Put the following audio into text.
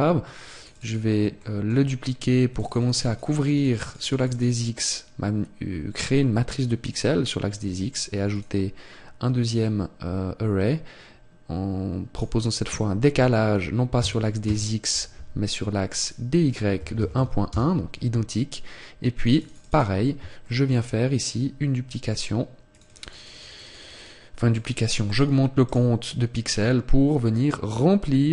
Je vais le dupliquer pour commencer à couvrir sur l'axe des X, créer une matrice de pixels sur l'axe des X et ajouter un deuxième array en proposant cette fois un décalage non pas sur l'axe des X mais sur l'axe des Y de 1.1, donc identique. Et puis pareil, je viens faire ici une duplication. J'augmente le compte de pixels pour venir remplir